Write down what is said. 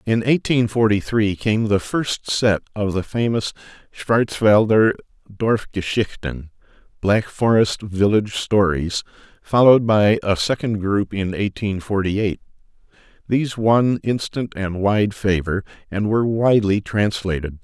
In 1843 came the first set of the famous Schwarzwälder Dorfgeschichten, Black Forest Village Stories, followed by a second group in 1848. These won instant and wide favor and were widely translated.